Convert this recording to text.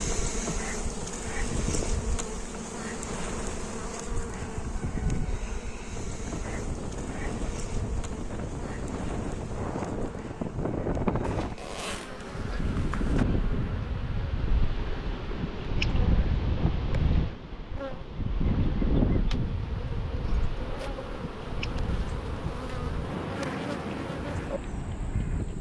(no speech)